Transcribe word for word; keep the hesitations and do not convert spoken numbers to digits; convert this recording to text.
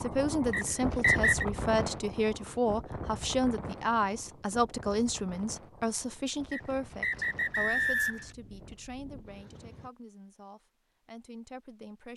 Supposing that the simple tests referred to heretofore have shown that the eyes, as optical instruments, are sufficiently perfect, our efforts need to be to train the brain to take cognizance of and to interpret the impression